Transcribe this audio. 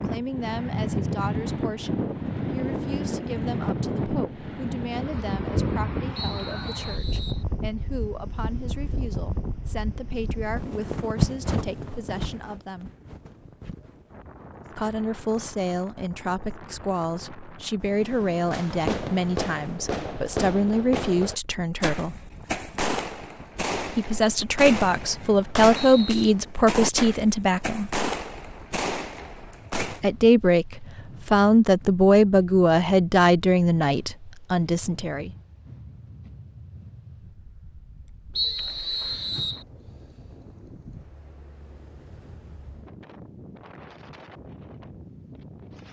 claiming them as his daughter's portion. He refused to give them up to the Pope, who demanded them as property held of the Church, and who, upon his refusal, sent the Patriarch with forces to take possession of them. Caught under full sail in tropic squalls, she buried her rail and deck many times, but stubbornly refused to turn turtle. He possessed a trade box full of calico, beads, porpoise teeth, and tobacco. At daybreak, found that the boy Bagua had died during the night, on dysentery.